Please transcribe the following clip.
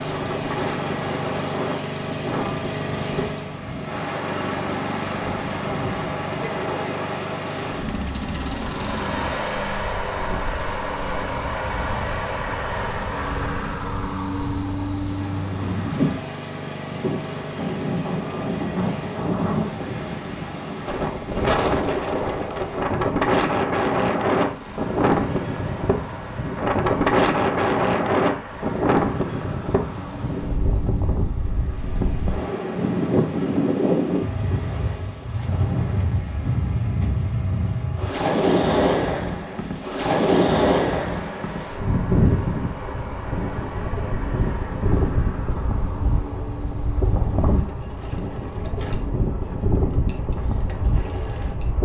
(no speech)